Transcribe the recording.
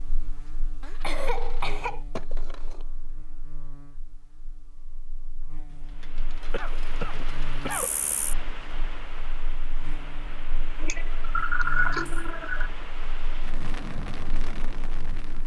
(no speech)